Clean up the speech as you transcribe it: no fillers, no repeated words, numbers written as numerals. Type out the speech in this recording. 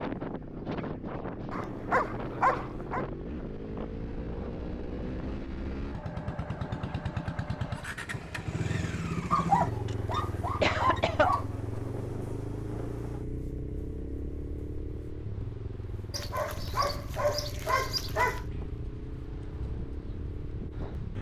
(no speech)